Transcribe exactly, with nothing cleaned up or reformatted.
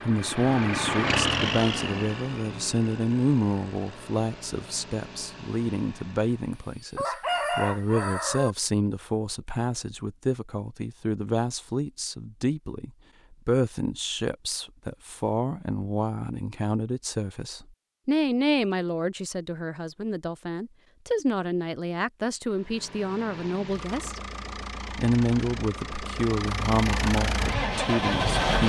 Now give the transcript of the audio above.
From the swarming streets to the banks of the river, there descended innumerable flights of steps leading to bathing places, while the river itself seemed to force a passage with difficulty through the vast fleets of deeply burthened ships that far and wide encountered its surface. "Nay, nay, my lord," she said to her husband, the Dauphin, "'tis not a knightly act thus to impeach the honour of a noble guest." Intermingled with the peculiar hum of multitudinous